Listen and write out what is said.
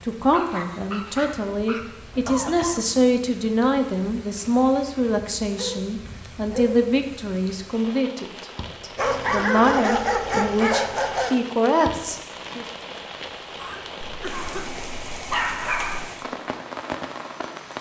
To conquer them totally, it is necessary to deny them the smallest relaxation until the victory is completed. The manner in which he corrects